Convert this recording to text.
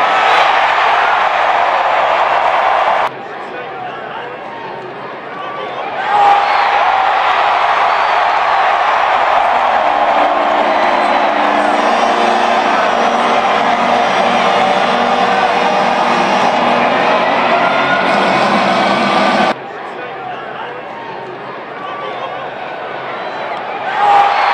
(no speech)